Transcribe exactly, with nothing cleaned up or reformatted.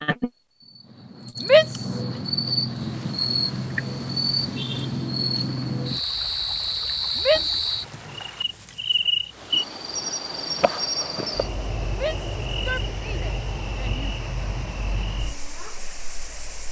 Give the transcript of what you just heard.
Miss! Miss! Mister Penis, can you...